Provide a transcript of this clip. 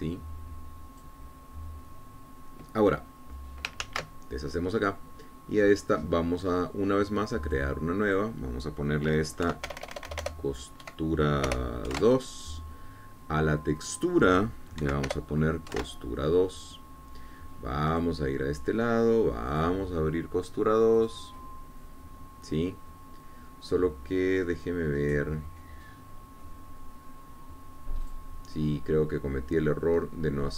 ¿sí? Ahora, deshacemos acá. Y a esta vamos a, una vez más, a crear una nueva. Vamos a ponerle esta costura 2. A la textura le vamos a poner costura 2. Vamos a ir a este lado. Vamos a abrir costura 2. ¿Sí? Solo que déjeme ver. Sí, creo que cometí el error de no hacer